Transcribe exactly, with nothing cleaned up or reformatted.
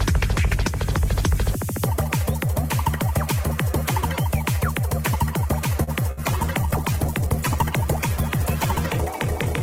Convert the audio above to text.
(no speech)